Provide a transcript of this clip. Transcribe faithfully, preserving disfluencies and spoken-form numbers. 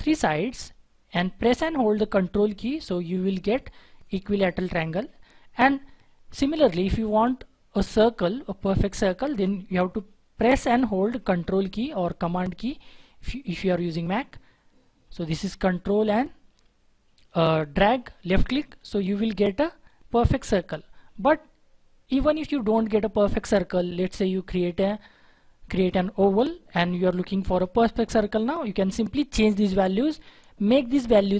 three sides and press and hold the control key, so you will get equilateral triangle. And similarly, if you want a circle, a perfect circle, then you have to press and hold control key or command key if you, if you are using Mac. So this is control and uh, drag, left click, so you will get a perfect circle. But even if you don't get a perfect circle, let's say you create a create an oval and you are looking for a perfect circle now, you can simply change these values, make these values